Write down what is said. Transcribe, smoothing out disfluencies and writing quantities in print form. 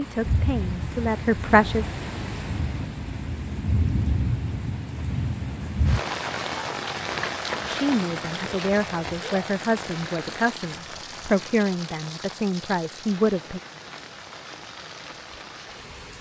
took pains to let her precious she made them at the warehouses where her husband was a customer, procuring them at the same price he would have paid.